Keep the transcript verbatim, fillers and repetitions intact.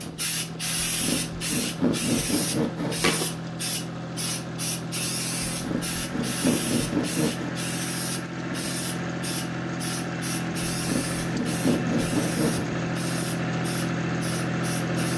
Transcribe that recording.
(no speech)